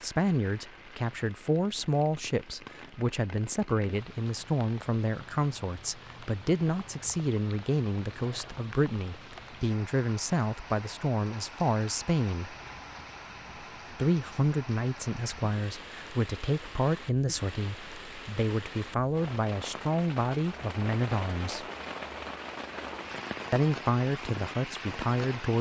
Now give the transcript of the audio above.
Spaniards captured 4 small ships which had been separated in the storm from their consorts, but did not succeed in regaining the coast of Brittany, being driven south by the storm as far as Spain. 300 knights and esquires were to take part in the sortie. They were to be followed by a strong body of men-at-arms. Setting fire to the huts retired towards